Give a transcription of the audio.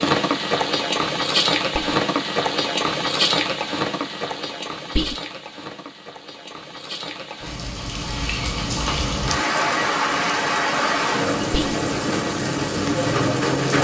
(no speech)